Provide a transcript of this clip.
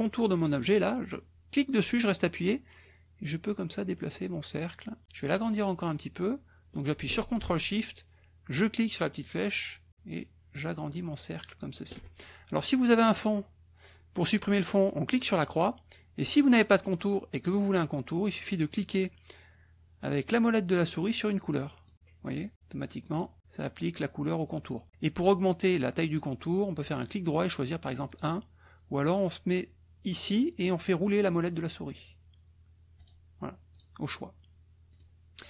contour de mon objet, là, je clique dessus, je reste appuyé, et je peux comme ça déplacer mon cercle. Je vais l'agrandir encore un petit peu, donc j'appuie sur CTRL-SHIFT, je clique sur la petite flèche, et j'agrandis mon cercle comme ceci. Alors si vous avez un fond, pour supprimer le fond, on clique sur la croix, et si vous n'avez pas de contour et que vous voulez un contour, il suffit de cliquer avec la molette de la souris sur une couleur. Vous voyez, automatiquement, ça applique la couleur au contour. Et pour augmenter la taille du contour, on peut faire un clic droit et choisir par exemple 1, ou alors on se met ici et on fait rouler la molette de la souris. Voilà, au choix.